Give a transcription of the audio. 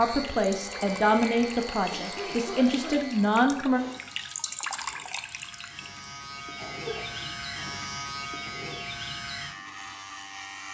proper place and dominate the project. Disinterested, non-commercial.